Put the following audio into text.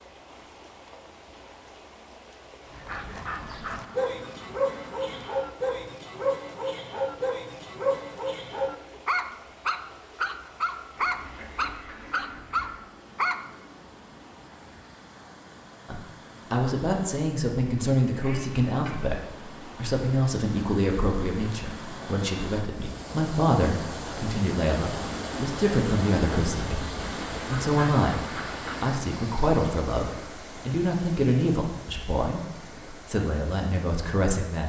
I was about saying something concerning the Kosekin alphabet, or something else of an equally appropriate nature, when she interrupted me. "My father," continued Layelah, "was different from the other Kosekin, and so am I. I seek requital for love, and do not think it an evil." "Hush, boy," said Layelah, in her most caressing manner.